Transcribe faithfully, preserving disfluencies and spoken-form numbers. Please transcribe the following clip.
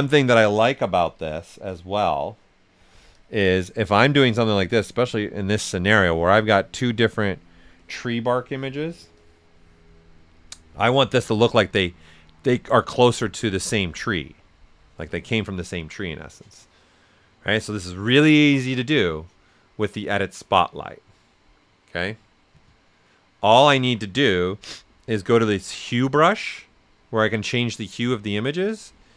One thing that I like about this as well is if I'm doing something like this, especially in this scenario where I've got two different tree bark images, I want this to look like they they are closer to the same tree, like they came from the same tree in essence. Right? So this is really easy to do with the edit spotlight. Okay? All I need to do is go to this hue brush where I can change the hue of the images